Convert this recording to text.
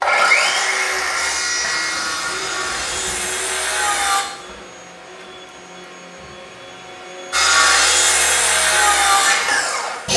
(no speech)